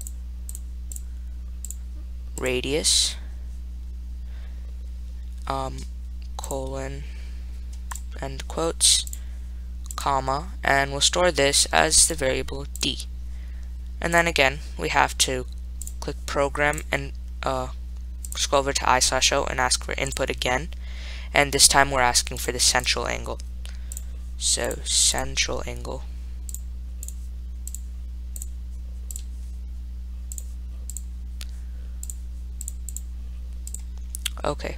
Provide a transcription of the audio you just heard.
radius colon end quotes comma, and we'll store this as the variable d. And then again we have to click program and scroll over to i/o and ask for input again, and this time we're asking for the central angle. So central angle okay.